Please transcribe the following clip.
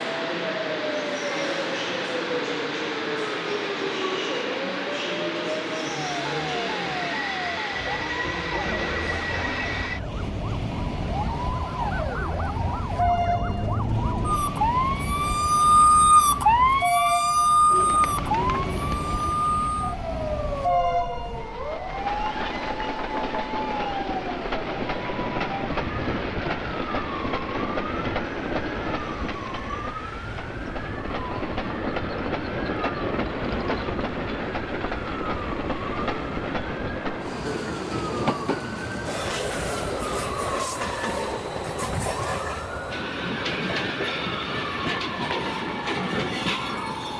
(no speech)